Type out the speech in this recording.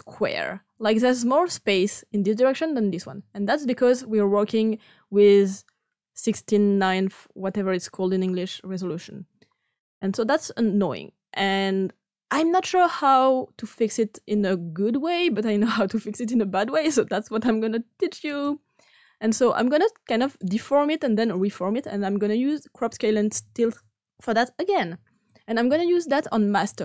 square. Like there's more space in this direction than this one. And that's because we're working with 16:9, whatever it's called in English, resolution. And so that's annoying. And I'm not sure how to fix it in a good way, but I know how to fix it in a bad way. So that's what I'm going to teach you. And so I'm going to kind of deform it and then reform it. And I'm going to use crop scale and tilt for that again. And I'm going to use that on master.